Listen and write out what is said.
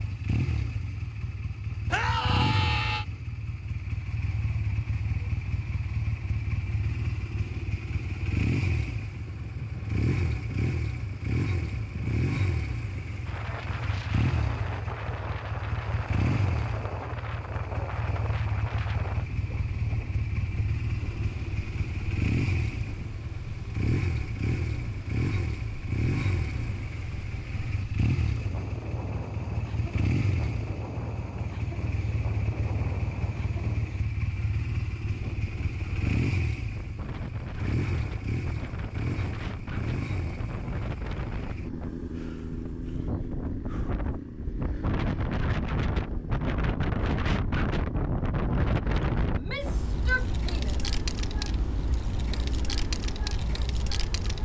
(no speech)